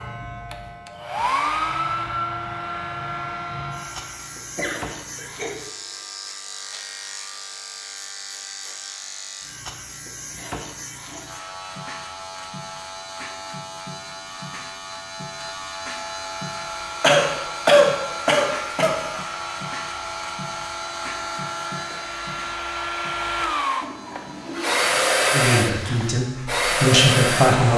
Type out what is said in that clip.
Lascia per farlo.